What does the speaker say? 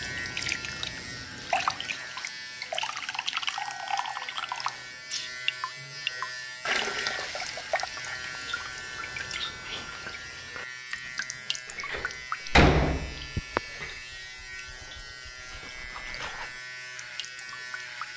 (no speech)